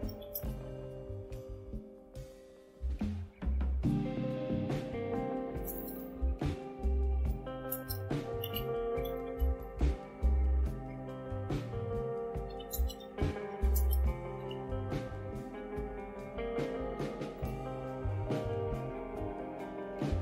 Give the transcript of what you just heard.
(no speech)